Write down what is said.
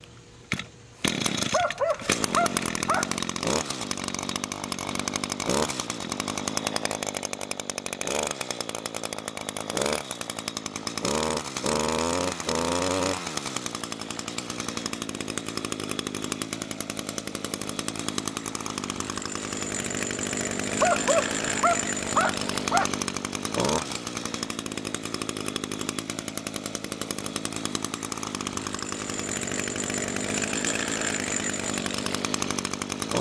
(no speech)